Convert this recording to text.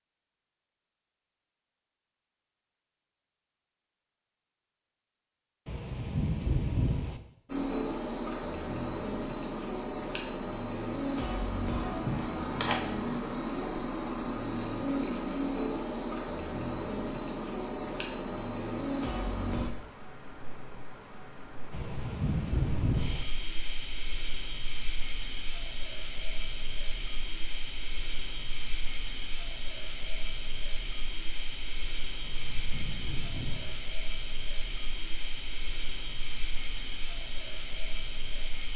(no speech)